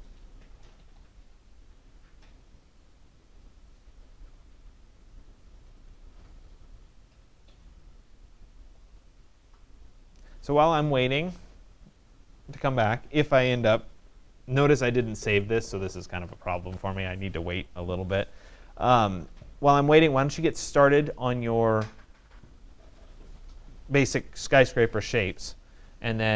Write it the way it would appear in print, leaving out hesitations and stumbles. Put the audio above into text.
So while I'm waiting to come back, if I end up, notice I didn't save this, so this is kind of a problem for me. I need to wait a little bit. While I'm waiting, why don't you get started on your basic skyscraper shapes, and then